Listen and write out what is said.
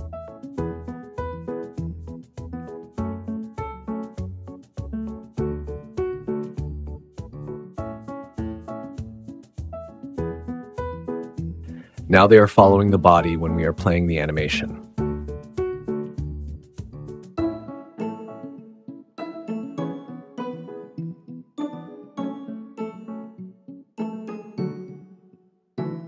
Now they are following the body when we are playing the animation.